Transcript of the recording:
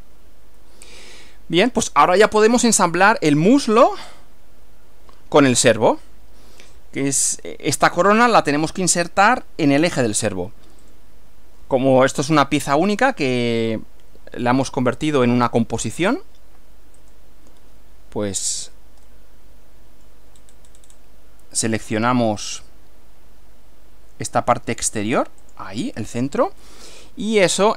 Bien, pues ahora ya podemos ensamblar el muslo con el servo, que es esta corona la tenemos que insertar en el eje del servo. Como esto es una pieza única que la hemos convertido en una composición, pues seleccionamos esta parte exterior, ahí, el centro, y eso